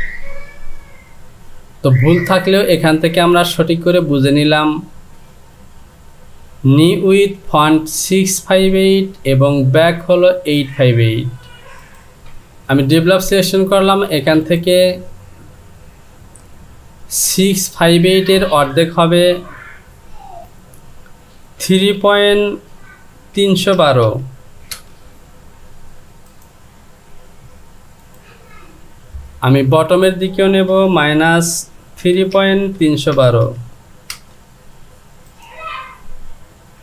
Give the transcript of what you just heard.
তো ভুল থাকলেও এখান থেকে আমরা সঠিক করে বুঝে নিলাম নি উইথ ফন্ট 658 এবং ব্যাক হলো 858। আমি ডেভেলপ সিলেকশন করলাম, এখান থেকে 658 এর অর্ধেক হবে 3.312। আমি বটমের দিকেও নেব -3.312।